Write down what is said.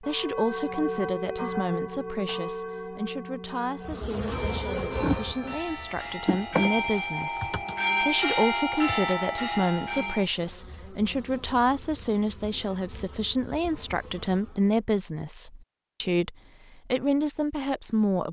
They should also consider that his moments are precious, and should retire so soon as they shall have sufficiently instructed him in their business. They should also consider that his moments are precious, and should retire so soon as they shall have sufficiently instructed him in their business. It renders them perhaps more